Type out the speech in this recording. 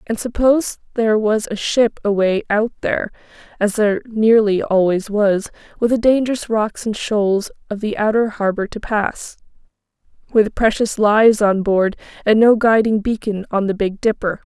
And suppose there was a ship away out there, as there nearly always was, with the dangerous rocks and shoals of the outer harbor to pass, with precious lives on board and no guiding beacon on the Big Dipper.